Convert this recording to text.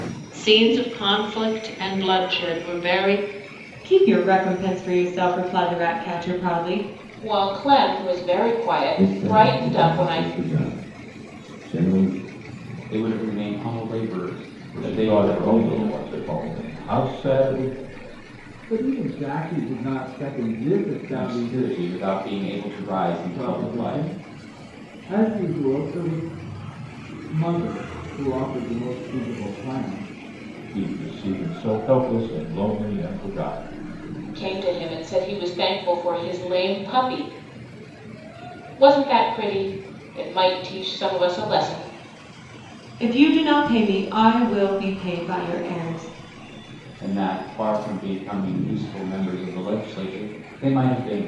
Scenes of conflict and bloodshed were very... Keep your recompense for yourself, replied the Ratcatcher proudly. While Clem, who was very quiet, brightened up when I... Generally, they would have remained humble laborers. That they are their own little ones at home. How sad. But even Jackie did not second this astounding without being able to rise in public life. As usual, there was Mother, who offered the most feasible plan. He was feeling so helpless and lonely and forgotten. Came to him and said he was thankful for his lame puppy. Wasn't that pretty? It might teach some of us a lesson. If you do not pay me, I will be paid by your heirs. And that, far from becoming useful members of the legislature, they might have been